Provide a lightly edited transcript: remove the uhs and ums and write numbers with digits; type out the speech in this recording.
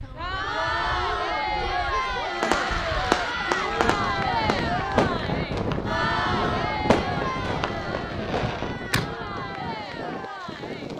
(no speech)